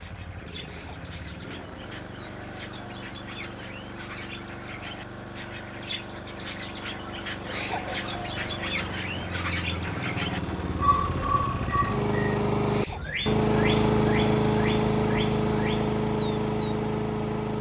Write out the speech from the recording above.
(no speech)